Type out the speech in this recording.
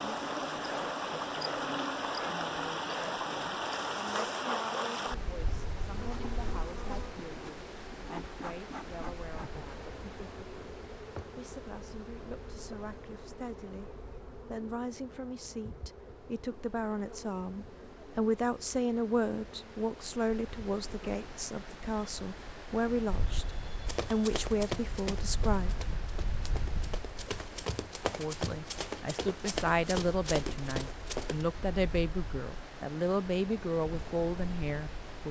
And let's not also put someone in the house like you and pray they're aware of that. Mr. Glastonbury looked at Sir Ratcliffe steadily. Then rising from his seat, he took the baronet's arm, and without saying a word walked slowly towards the gates of the castle where he lodged, and which we have before described. Fourthly, I stood beside a little bed tonight, and looked at a baby girl, that little baby girl with golden hair, who